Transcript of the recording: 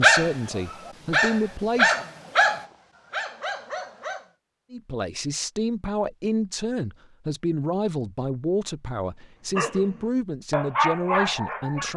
Uncertainty has been replaced. Places steam power in turn has been rivaled by water power since the improvements in the generation and